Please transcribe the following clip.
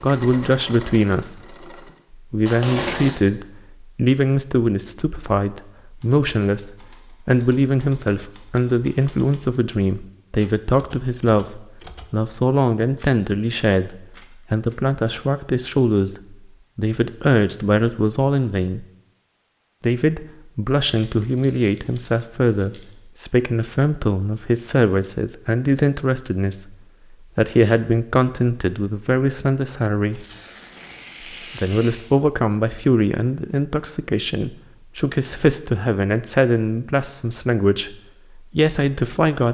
God will judge between us. We then retreated, leaving Mr. Willis stupefied, motionless, and believing himself under the influence of a dream. David talked of his love so long and tenderly shared, and the planter shrugged his shoulders. David urged, but it was all in vain. David, blushing to humiliate himself further, spake in a firm tone of his services and disinterestedness, that he had been contented with a very slender salary. Then Willis, overcome by fury and intoxication, shook his fist to heaven and said in blasphemous language, "Yes, I defy God